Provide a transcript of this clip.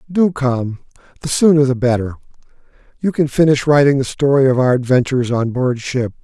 Do come. The sooner the better. You can finish writing the story of our adventures on board ship